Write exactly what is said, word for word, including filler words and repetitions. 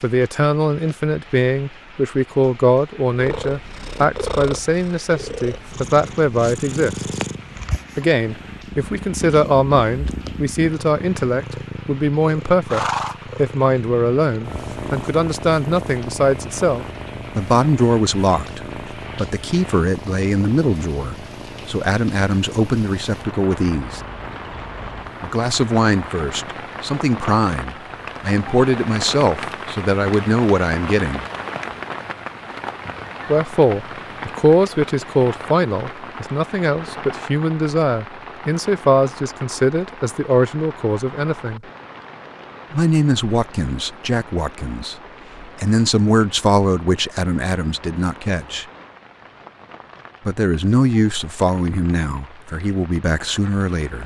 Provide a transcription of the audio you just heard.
For the eternal and infinite being, which we call God or nature, acts by the same necessity as that whereby it exists. Again, if we consider our mind, we see that our intellect would be more imperfect if mind were alone, and could understand nothing besides itself. The bottom drawer was locked, but the key for it lay in the middle drawer, so Adam Adams opened the receptacle with ease. A glass of wine first, something prime. I imported it myself, so that I would know what I am getting. Wherefore, the cause which is called final is nothing else but human desire, insofar as it is considered as the original cause of anything. My name is Watkins, Jack Watkins, and then some words followed which Adam Adams did not catch. But there is no use of following him now, for he will be back sooner or later.